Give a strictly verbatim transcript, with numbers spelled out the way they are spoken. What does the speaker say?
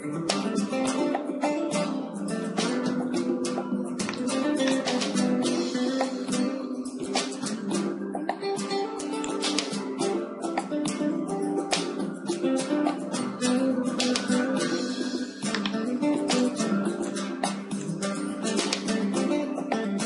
(no speech)